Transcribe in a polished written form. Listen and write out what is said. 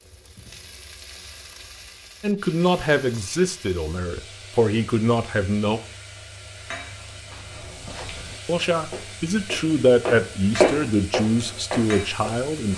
and could not have existed on Earth, for he could not have known. Moshe, is it true that at Easter the Jews steal a child and